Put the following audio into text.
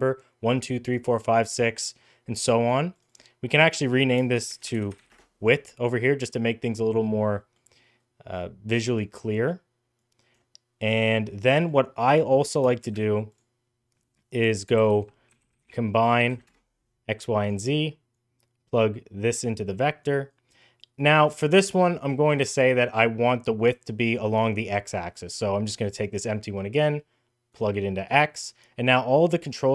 1, 2, 3, 4, 5, 6, and so on. We can actually rename this to width over here just to make things a little more visually clear. And then what I also like to do is go combine X, Y, and Z, plug this into the vector. Now for this one, I'm going to say that I want the width to be along the X axis. So I'm just going to take this empty one again, plug it into X. And now all the control